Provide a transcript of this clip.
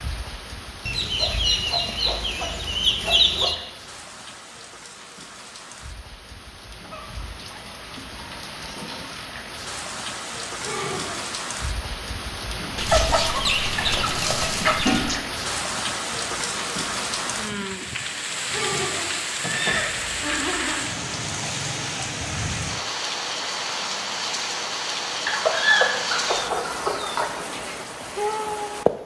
(no speech)